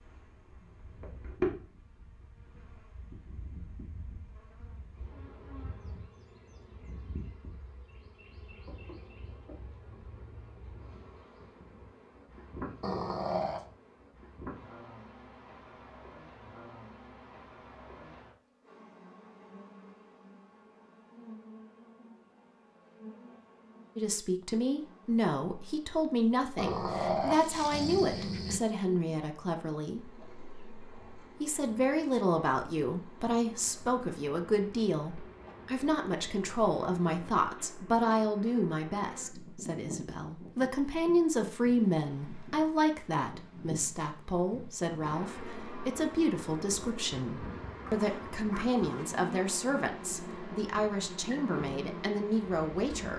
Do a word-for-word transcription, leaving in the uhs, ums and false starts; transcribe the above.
To speak to me? No, he told me nothing. That's how I knew it, said Henrietta cleverly. He said very little about you, but I spoke of you a good deal. I've not much control of my thoughts, but I'll do my best, said Isabel. The companions of free men. I like that, Miss Stackpole, said Ralph. It's a beautiful description. For the companions of their servants, the Irish chambermaid and the Negro waiter